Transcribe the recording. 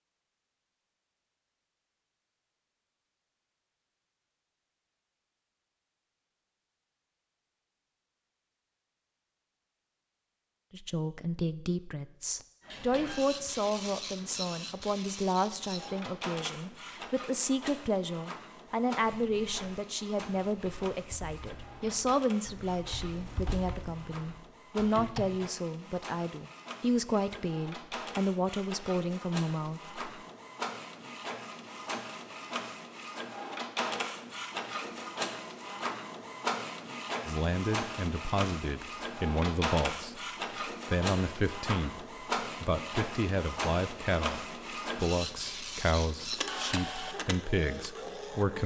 To choke and take deep breaths. Dorothy saw her concern upon this last trifling occasion with a secret pleasure and an admiration that she had never before excited. Your servants, replied she, looking at the company, will not tell you so, but I do. He was quite pale, and the water was pouring from her mouth. Landed and deposited in one of the vaults. Then on the 15th, about 50 head of live cattle, bullocks, cows, sheep, and pigs, were